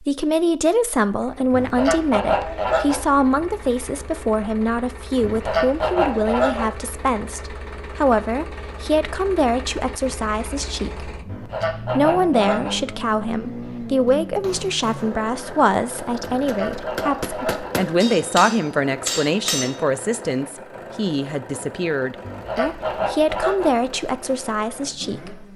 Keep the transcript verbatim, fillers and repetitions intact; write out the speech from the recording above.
The committee did assemble, and when Undine met it, he saw among the faces before him not a few with whom he would willingly have dispensed. However, he had come there to exercise his cheek. No one there should cow him. The wig of Mister Chaffanbrass was, at any rate, absent. And when they sought him for an explanation and for assistance, he had disappeared. He had come there to exercise his cheek.